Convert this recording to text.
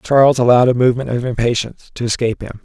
Charles allowed a movement of impatience to escape him.